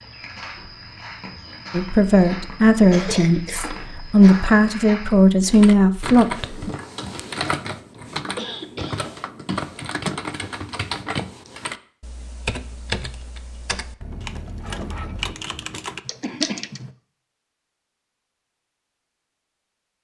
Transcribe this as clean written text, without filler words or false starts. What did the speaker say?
Provoked other attempts on the part of the reporters who now flocked.